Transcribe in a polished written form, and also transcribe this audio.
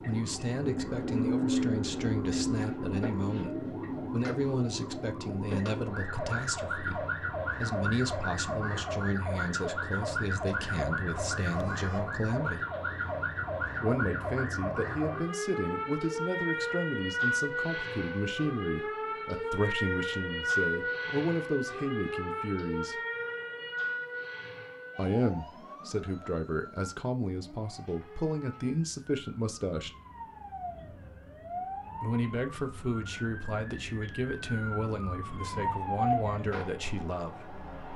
When you stand expecting the overstrained string to snap at any moment, when everyone is expecting the inevitable catastrophe, as many as possible must join hands as closely as they can to withstand the general calamity. One might fancy that he had been sitting with his nether extremities in some complicated machinery, a threshing machine, say, or one of those haymaking furies. "I am," said Hoopdriver, as calmly as possible, pulling at the insufficient mustache. When he begged for food, she replied that she would give it to him willingly for the sake of one wanderer that she loved.